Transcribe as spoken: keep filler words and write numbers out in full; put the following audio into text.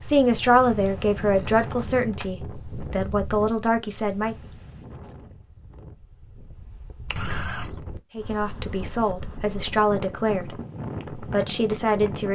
Seeing Estralla there gave her a dreadful certainty that what the little darky said might be taken off to be sold, as Estralla declared, but she decided to